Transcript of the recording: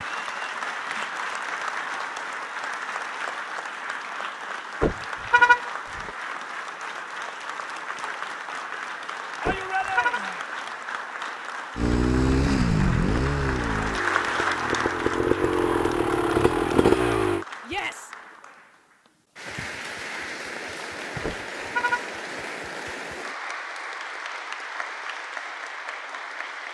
(no speech)